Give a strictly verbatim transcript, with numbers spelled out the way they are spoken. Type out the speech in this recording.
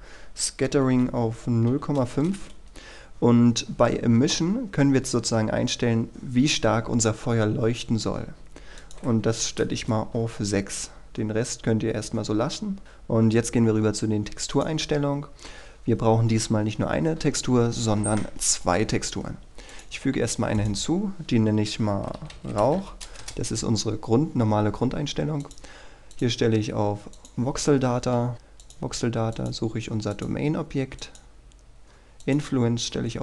Scattering auf null Komma fünf. Und bei Emission können wir jetzt sozusagen einstellen, wie stark unser Feuer leuchten soll. Und das stelle ich mal auf sechs. Den Rest könnt ihr erstmal so lassen. Und jetzt gehen wir rüber zu den Textureinstellungen. Wir brauchen diesmal nicht nur eine Textur, sondern zwei Texturen. Ich füge erstmal eine hinzu, die nenne ich mal Rauch. Das ist unsere Grund, normale Grundeinstellung. Hier stelle ich auf Voxel Data. Voxel Data suche ich unser Domain-Objekt. Influence stelle ich auf